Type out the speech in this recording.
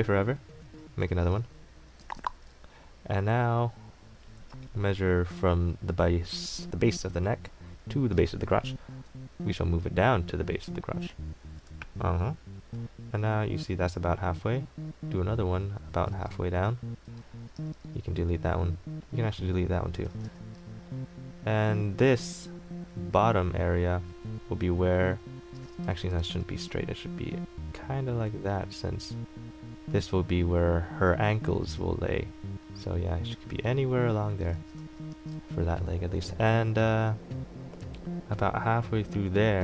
forever. Make another one. And now measure from the base of the neck to the base of the crotch. We shall move it down to the base of the crotch. And now you see that's about halfway. Do another one about halfway down. You can delete that one. You can actually delete that one too. And this bottom area will be where, actually that shouldn't be straight, it should be kind of like that, since this will be where her ankles will lay. So yeah, she could be anywhere along there for that leg at least. And about halfway through there